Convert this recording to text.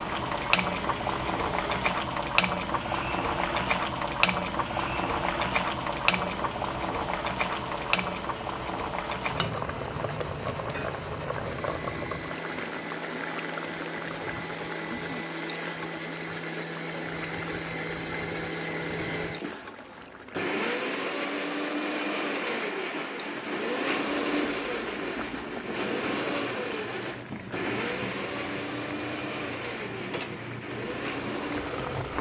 (no speech)